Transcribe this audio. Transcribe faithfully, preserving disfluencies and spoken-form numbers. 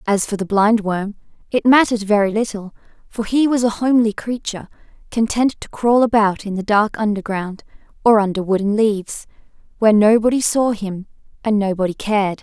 As for the blind worm, it mattered very little, for he was a homely creature, content to crawl about in the dark underground, or under wooden leaves, where nobody saw him and nobody cared.